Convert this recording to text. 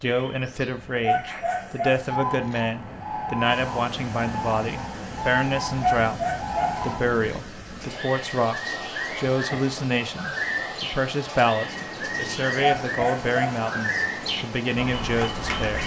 Joe in a fit of rage. The death of a good man. The night of watching by the body. Barrenness and drought. The burial. The quartz rocks. Joe's hallucinations. The precious ballast. The survey of the gold-bearing mountains. The beginning of Joe's despair.